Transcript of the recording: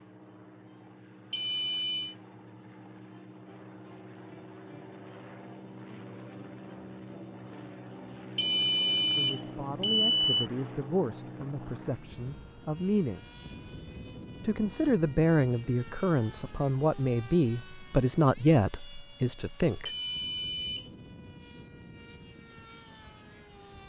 In which bodily activity is divorced from the perception of meaning. To consider the bearing of the occurrence upon what may be, but is not yet, is to think.